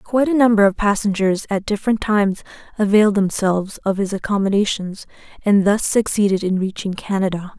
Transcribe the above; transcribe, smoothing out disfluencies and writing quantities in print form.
Quite a number of passengers at different times availed themselves of his accommodations and thus succeeded in reaching Canada.